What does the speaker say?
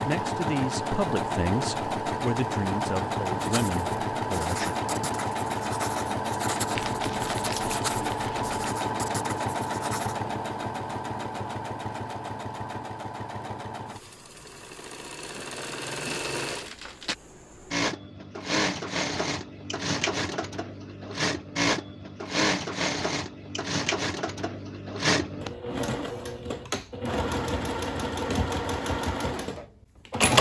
Next to these public things were the dreams of old women,